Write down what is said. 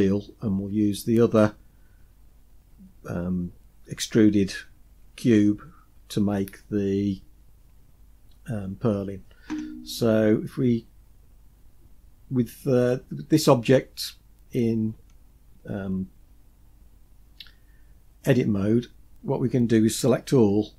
and we'll use the other extruded cube to make the purlin. So if we, with this object in edit mode, what we can do is select all